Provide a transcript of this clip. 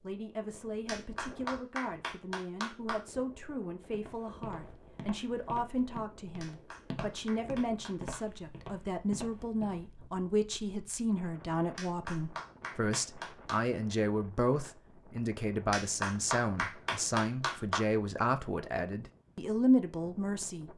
Lady Eversley had a particular regard for the man who had so true and faithful a heart, and she would often talk to him, but she never mentioned the subject of that miserable night on which he had seen her down at Wapping. First, I and J were both indicated by the same sound, a sign for J was afterward added. The illimitable mercy